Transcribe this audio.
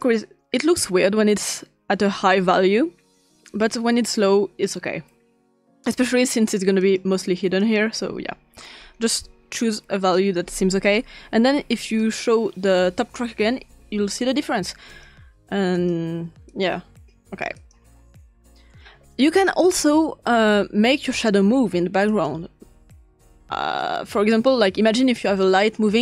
course, it looks weird when it's at a high value, but when it's low, it's okay. Especially since it's going to be mostly hidden here, so yeah. Just choose a value that seems okay, and then if you show the top track again, you'll see the difference. And yeah, okay. You can also make your shadow move in the background. For example, like imagine if you have a light moving